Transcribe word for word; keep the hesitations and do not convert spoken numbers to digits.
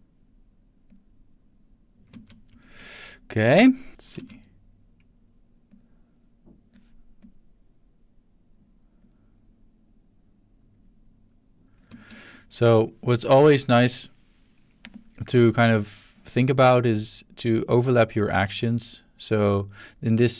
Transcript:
Okay, let's see. So what's always nice to kind of think about is to overlap your actions. So in this